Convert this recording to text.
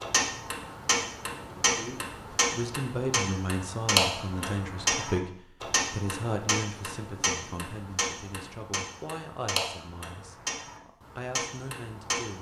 Wisdom bade him remain silent on the dangerous topic, but his heart yearned for sympathy and companionship in his trouble. "Why I?" said Miles. "I ask no man to do